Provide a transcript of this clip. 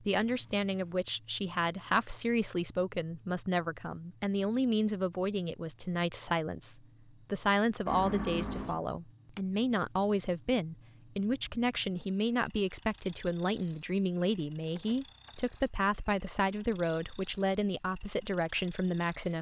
the understanding of which she had half seriously spoken must never come, and the only means of avoiding it was tonight's silence, the silence of all the days to follow, and may not always have been, in which connection he may not be expected to enlighten the dreaming lady, may he? Took the path by the side of the road which led in the opposite direction from the Maxineau.